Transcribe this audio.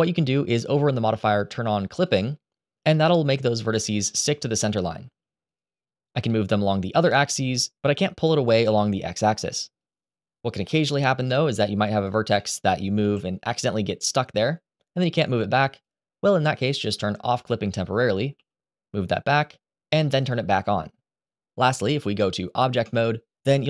what you can do is over in the modifier, turn on clipping, and that'll make those vertices stick to the center line. I can move them along the other axes, but I can't pull it away along the x-axis. What can occasionally happen though is that you might have a vertex that you move and accidentally get stuck there, and then you can't move it back. Well, in that case, just turn off clipping temporarily, move that back, and then turn it back on. Lastly, if we go to object mode, then you'll